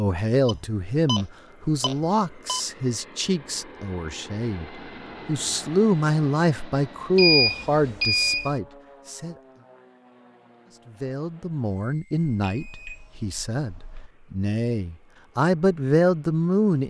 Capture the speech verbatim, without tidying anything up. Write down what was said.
O hail to him whose locks his cheeks o'ershade, who slew my life by cruel hard despite. Said, hast veiled the morn in night? He said, nay, I but veiled the moon